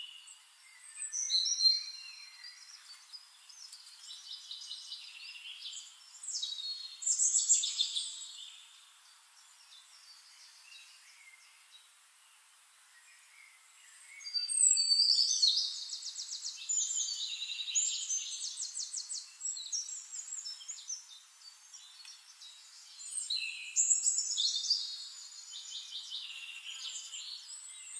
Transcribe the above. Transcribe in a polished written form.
(no speech)